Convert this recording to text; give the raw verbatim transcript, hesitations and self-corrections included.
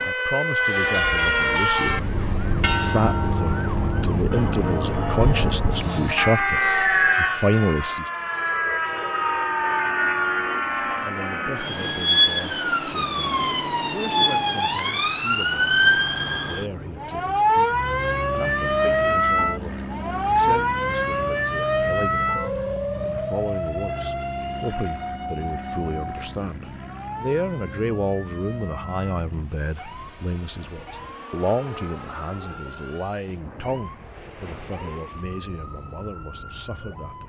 I promised to look after little Lucy, and sat with her until the intervals of consciousness grew shorter and finally ceased. And on the birth of her baby boy, she had died. There she went sometimes to see the boy, and there he had taken a fever. And after thinking it was all over, I sent Mister Lindsay a telegram in the following words, hoping that he would fully understand. There, in a grey walled room with a high iron bed, lay Missus Watson, longed to get the hands of his lying tongue for the fetter that Maisie and my mother must have suffered after